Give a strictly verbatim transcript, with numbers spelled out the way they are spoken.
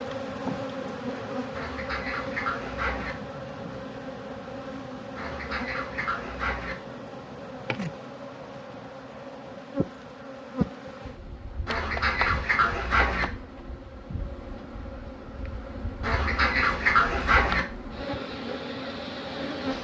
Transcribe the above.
(no speech)